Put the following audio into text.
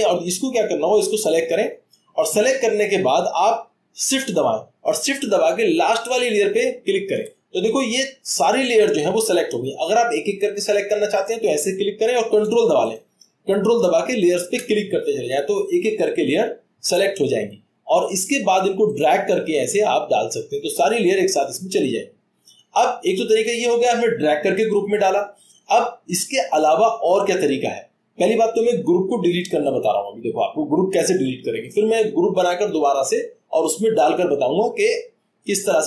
और इसको क्या करना हो, इसको सेलेक्ट करें और सेलेक्ट करने के बाद आप शिफ्ट दबाएं और शिफ्ट दबा के लास्ट वाली लेयर पे क्लिक करें। तो देखो ये सारी लेयर जो है वो सेलेक्ट हो गई। अगर आप एक एक करके सेलेक्ट करना चाहते हैं तो ऐसे क्लिक करें और कंट्रोल दबा लें, कंट्रोल दबा के लेयर्स पे क्लिक करते चले जाए तो एक एक करके लेयर सेलेक्ट हो जाएंगी और इसके बाद इनको ड्रैग करके ऐसे आप डाल सकते हैं तो सारी लेयर एक साथ इसमें चली जाएगी। अब एक तो तरीका ये हो गया, हमने ड्रैग करके ग्रुप में डाला। अब इसके अलावा और क्या तरीका है? पहली बात तो मैं ग्रुप को डिलीट करना बता रहा हूं। अभी देखो आपको ग्रुप कैसे डिलीट करेंगे, फिर मैं ग्रुप बनाकर दोबारा से और उसमें डालकर बताऊंगा कि किस तरह से